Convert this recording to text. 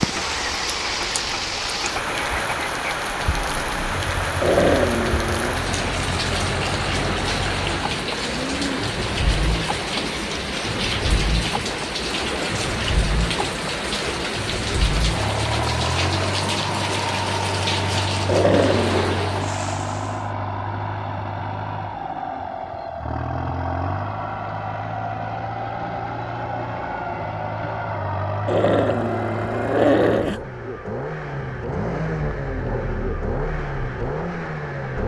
(no speech)